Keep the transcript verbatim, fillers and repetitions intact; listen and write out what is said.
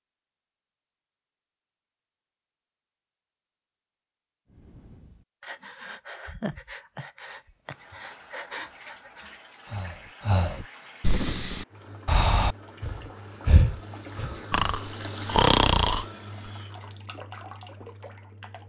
(no speech)